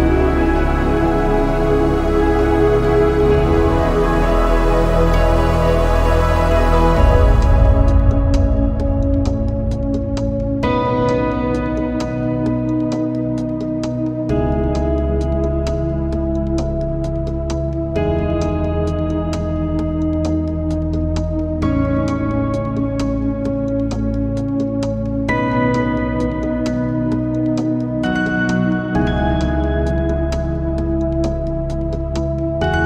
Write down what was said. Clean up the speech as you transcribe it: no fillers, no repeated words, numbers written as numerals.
(no speech)